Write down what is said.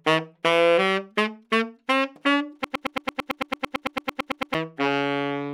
(no speech)